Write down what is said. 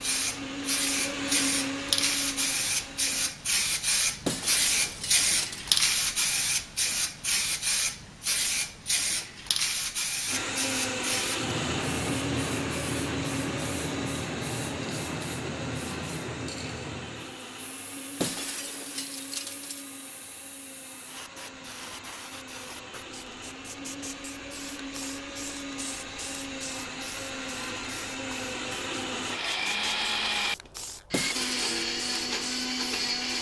(no speech)